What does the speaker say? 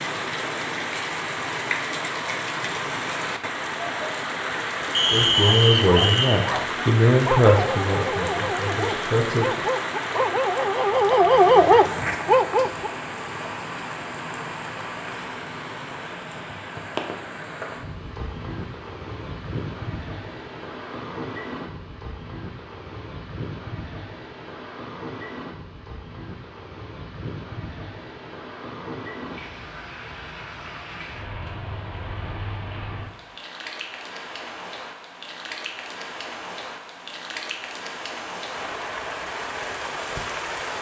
Peki, bueno, ya. Primero te vas a explicar cómo funciona el coche.